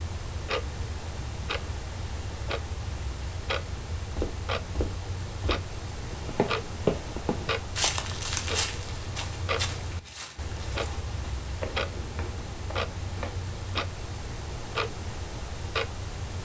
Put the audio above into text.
(no speech)